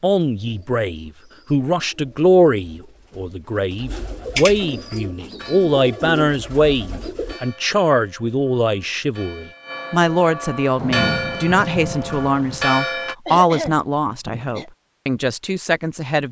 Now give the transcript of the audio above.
On, ye brave, who rush to glory or the grave, wave, Munich, all thy banners wave, and charge with all thy chivalry. My lord, said the old man, do not hasten to alarm yourself. All is not lost, I hope. Just 2 seconds ahead of